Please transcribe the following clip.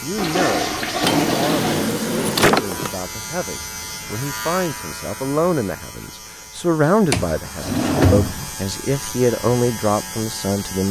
You know what is about the heavens, where he finds himself alone in the heavens, surrounded by the heavens, as if he had only dropped from the sun to the